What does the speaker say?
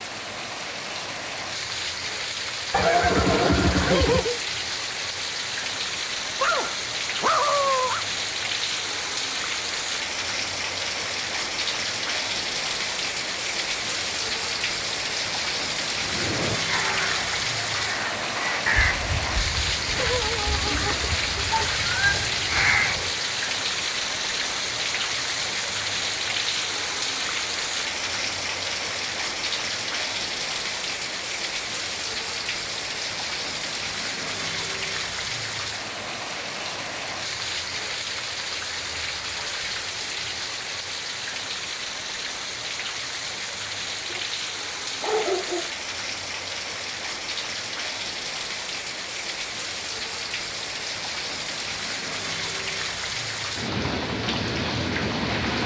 (no speech)